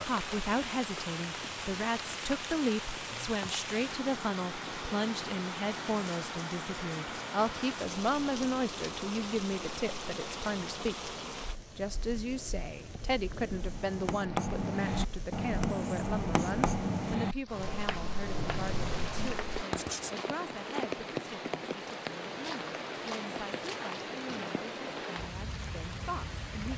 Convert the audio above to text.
Pop, without hesitating, the rats took the leap, swam straight to the funnel, plunged in head foremost, and disappeared. "I'll keep as mum as an oyster till you give me the tip that it's time to speak. Just as you say, Teddy couldn't have been the one to put the match to the camp over at Lumber Run." When the pupil of Hamel heard of the bargain, he exclaimed, "Across ahead the crystal craft is the trail of memory, and by good luck he remembers his comrade's thin socks, and he